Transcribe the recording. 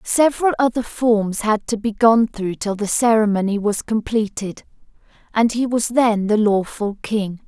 Several other forms had to be gone through till the ceremony was completed, and he was then the lawful king.